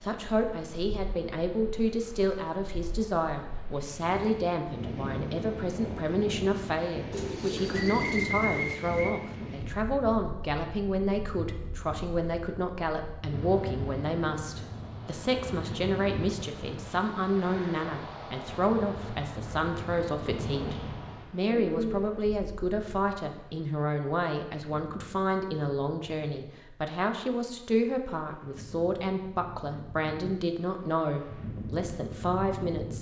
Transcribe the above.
Such hope as he had been able to distill out of his desire was sadly dampened by an ever-present premonition of failure, which he could not entirely throw off. They travelled on, galloping when they could, trotting when they could not gallop, and walking when they must. The sex must generate mischief in some unknown manner, and throw it off as the sun throws off its heat. Mary was probably as good a fighter, in her own way, as one could find in a long journey, but how she was to do her part with sword and buckler, Brandon did not know. Less than 5 minutes.